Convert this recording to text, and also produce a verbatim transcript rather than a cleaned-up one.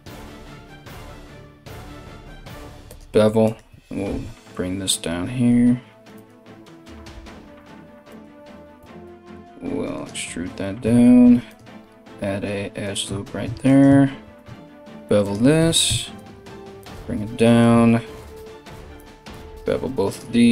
bevel. And we'll bring this down here. We'll extrude that down. Add a edge loop right there. Bevel this. Bring it down. Bevel both of these.